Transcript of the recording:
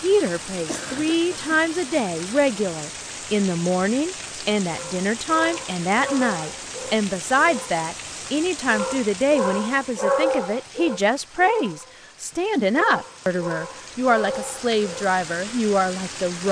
Peter prays 3 times a day regular, in the morning, and at dinner time, and at night. And besides that, any time through the day when he happens to think of it, he just prays. Standing up. Murderer, you are like a slave driver. You are like the